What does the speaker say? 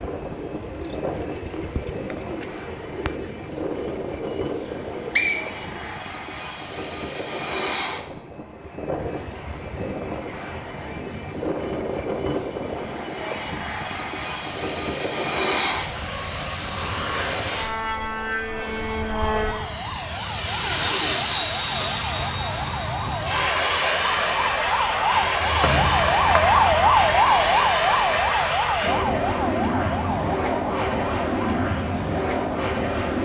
(no speech)